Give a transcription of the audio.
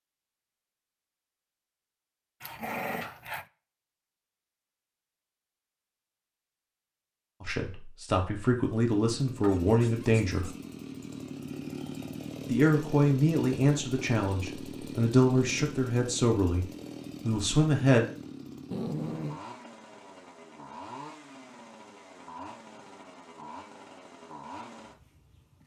Stopping frequently to listen for a warning of danger. The Iroquois immediately answered the challenge, and the Delawares shook their heads soberly. "We will swim ahead."